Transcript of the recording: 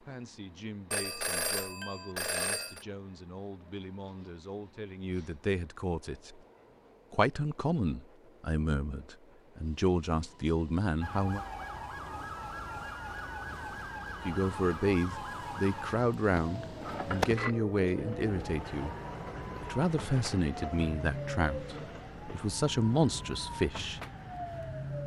Fancy Jim Bates and Joe Muggles and Mr. Jones and old Billy Maunders all telling you that they had caught it. Quite uncommon, I murmured, and George asked the old man how much. If you go for a bathe, they crowd round and get in your way and irritate you. It rather fascinated me, that trout. It was such a monstrous fish.